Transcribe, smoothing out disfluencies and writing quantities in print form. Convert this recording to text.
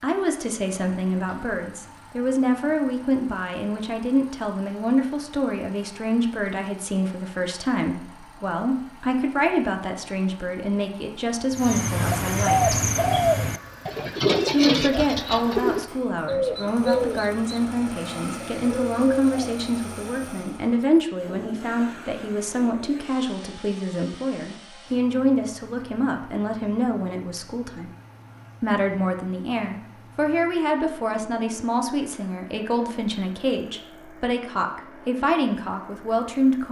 I was to say something about birds. There was never a week went by in which I didn't tell them a wonderful story of a strange bird I had seen for the first time. Well, I could write about that strange bird and make it just as wonderful as I liked. Who would forget all about school hours, roam about the gardens and plantations, get into long conversations with the workmen, and eventually, when he found that he was somewhat too casual to please his employer, he enjoined us to look him up and let him know when it was school time. Mattered more than the air, for here we had before us not a small sweet singer, a goldfinch in a cage, but a cock, a fighting cock with well-trimmed